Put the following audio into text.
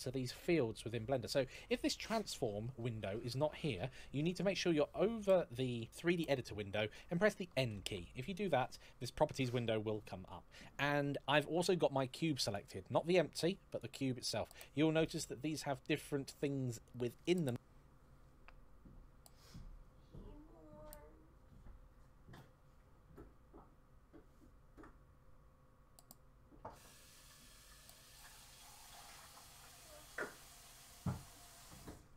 to these fields within Blender. So if this transform window is not here, you need to make sure you're over the 3D editor window and press the N key. If you do that, this properties window will come up. And I've also got my cube selected, not the empty, but the cube itself. You'll notice that these have different things within them.